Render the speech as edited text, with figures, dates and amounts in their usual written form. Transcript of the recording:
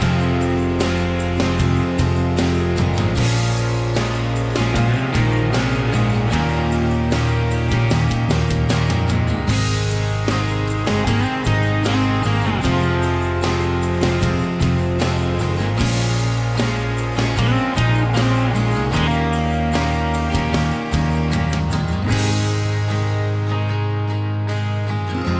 (no speech)